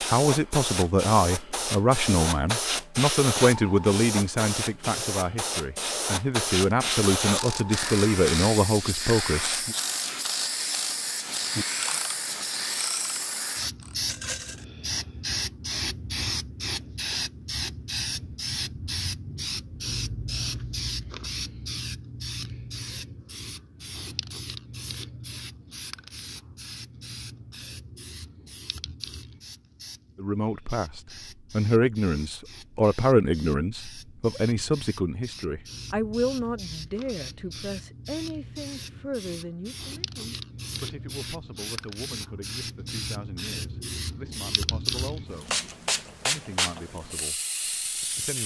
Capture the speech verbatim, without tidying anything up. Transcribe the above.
How was it possible that I, a rational man, not unacquainted with the leading scientific facts of our history, and hitherto an absolute and utter disbeliever in all the hocus-pocus, the remote past, and her ignorance, or apparent ignorance, of any subsequent history. I will not dare to press anything further than you permit me. But if it were possible that a woman could exist for two thousand years, this might be possible also. Anything might be possible. At any